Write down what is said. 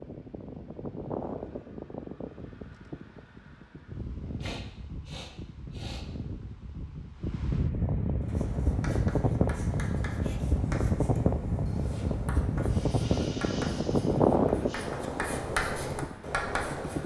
(no speech)